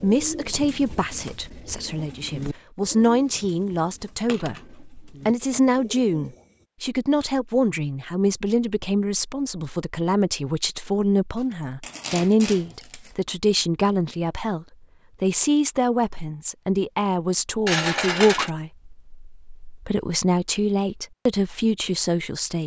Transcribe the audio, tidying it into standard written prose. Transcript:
Miss Octavia Bassett, says her ladyship, was 19 last October, and it is now June. She could not help wondering how Miss Belinda became responsible for the calamity which had fallen upon her. Then, indeed, the tradition gallantly upheld, they seized their weapons, and the air was torn with the war cry. But it was now too late. At her future social state,